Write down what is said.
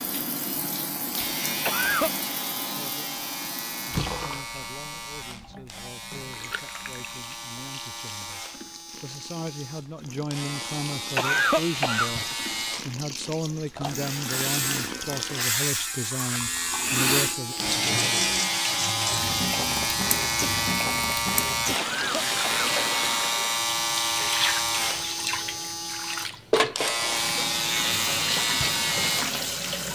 The Society had not joined in the clamour for the exclusion bill and had solemnly condemned the Limehouse plot as a hellish design and the work of